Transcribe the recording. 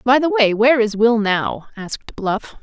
"By the way, where is Will now?" asked Bluff.